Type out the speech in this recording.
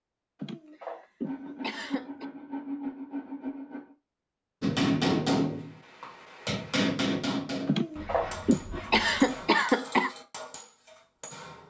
(no speech)